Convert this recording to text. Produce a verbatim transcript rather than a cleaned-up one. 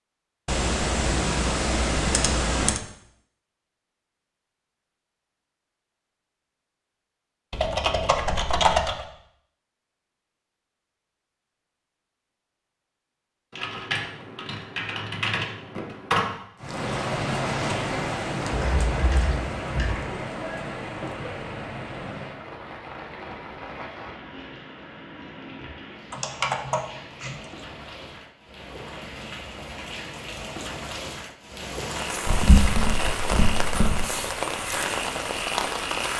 (no speech)